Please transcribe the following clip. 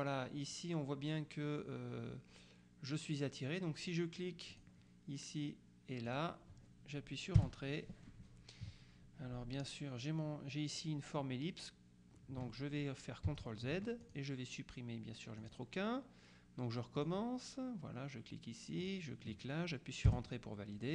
Voilà, ici on voit bien que je suis attiré. Donc si je clique ici et là, j'appuie sur Entrée. Alors bien sûr, j'ai ici une forme ellipse. Donc je vais faire CTRL Z et je vais supprimer, bien sûr, je vais mettre aucun. Donc je recommence. Voilà, je clique ici, je clique là, j'appuie sur Entrée pour valider.